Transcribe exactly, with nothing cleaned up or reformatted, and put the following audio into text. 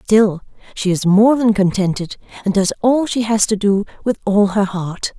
Still, she is more than contented and does all she has to do with all her heart.